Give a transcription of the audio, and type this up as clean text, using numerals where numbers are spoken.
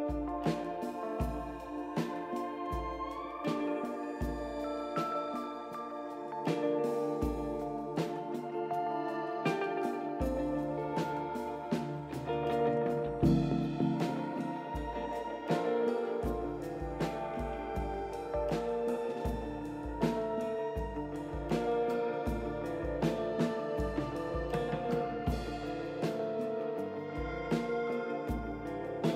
(no speech)